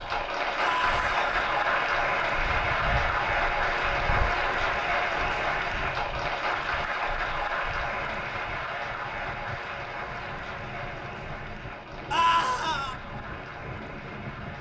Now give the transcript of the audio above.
(no speech)